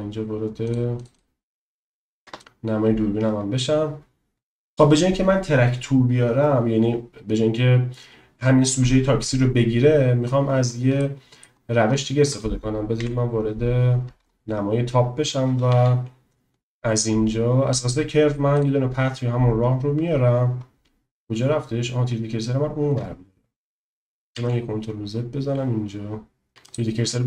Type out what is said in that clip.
اینجا وارد نمای دوربینم هم بشم. خب به جای اینکه من ترک تور بیارم، یعنی به جای اینکه همین سوژه تاکسی رو بگیره، میخوام از یه روش دیگه استفاده کنم. بذارید من وارد نمای تاپ بشم و از اینجا از واسه کرو من یه دونه پت توی همون راه رو میارم. کجا رفتش؟ تیلد کرسر من اون ور بود. من یه کنترل زد بزنم اینجا، تیلد کرسر